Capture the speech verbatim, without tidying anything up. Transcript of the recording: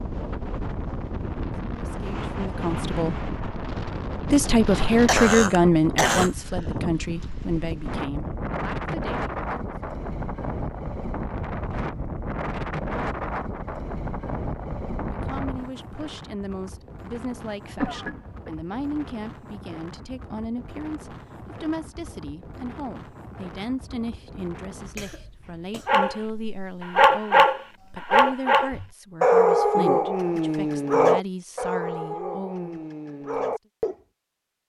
Escaped from the constable. This type of hair-trigger gunman at once fled the country when Bagby came. Lack the day. The comedy was pushed in the most businesslike fashion, and the mining camp began to take on an appearance of domesticity and home. They danced in it in dresses licht for late until the early oh, but oh their hearts were hard as flint, which vexed the laddies sorely oh.